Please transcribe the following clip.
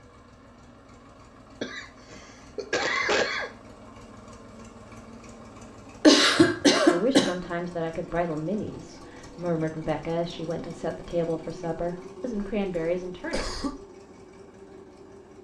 I wish sometimes that I could bridle Minnie's, murmured Rebecca as she went to set the table for supper. And cranberries and turnips.